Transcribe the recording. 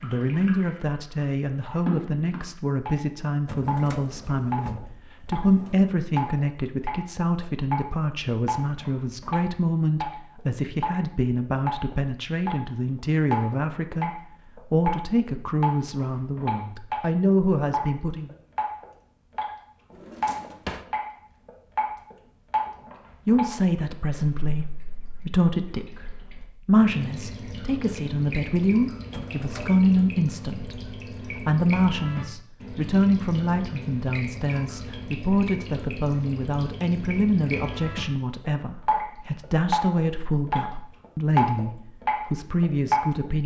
The remainder of that day and the whole of the next were a busy time for the Nobbles family, to whom everything connected with Kit's outfit and departure was matter of as great moment as if he had been about to penetrate into the interior of Africa, or to take a cruise round the world. I know who has been putting... "You'll say that presently," retorted Dick. "Marchioness, take a seat on the bed, will you?" He was gone in an instant, and the Marchioness, returning from lighting him downstairs, reported that the pony, without any preliminary objection whatever, had dashed away at full gallop. The lady, whose previous good opinion